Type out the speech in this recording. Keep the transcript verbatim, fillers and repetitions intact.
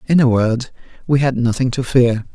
In a word, we had nothing to fear.